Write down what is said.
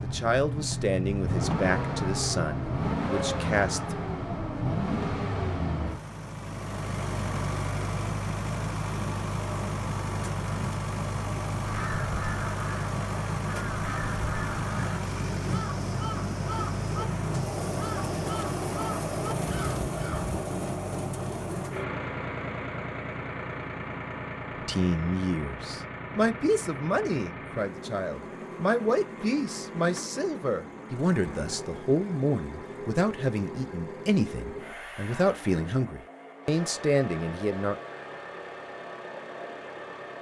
The child was standing with his back to the sun, which cast years. "My piece of money!" cried the child. "My white piece! My silver!" He wandered thus the whole morning without having eaten anything and without feeling hungry. He remained standing, and he had not